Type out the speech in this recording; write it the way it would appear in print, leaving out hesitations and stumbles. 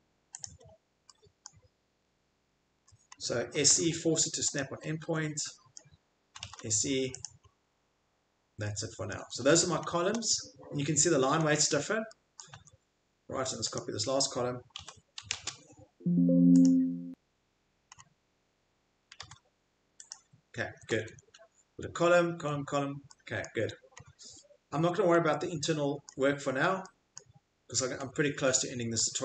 So SE, force it to snap on endpoint. SE, that's it for now. So those are my columns. And you can see the line weights differ. Right, so let's copy this last column. Okay, good. With a column. Okay, good. I'm not going to worry about the internal work for now, because I'm pretty close to ending this tutorial.